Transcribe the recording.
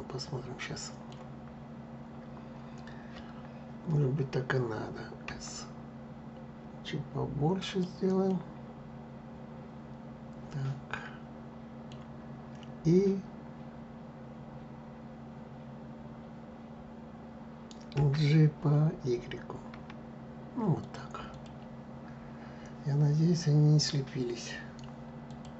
Посмотрим сейчас. Может быть, так и надо. Сейчас чуть побольше сделаем. Так. И G по Y. Ну, вот так. Я надеюсь, они не слепились.